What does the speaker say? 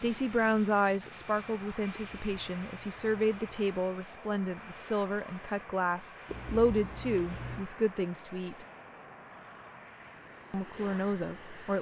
Stacy Brown's eyes sparkled with anticipation as he surveyed the table resplendent with silver and cut glass, loaded, too, with good things to eat. McClure knows of, or at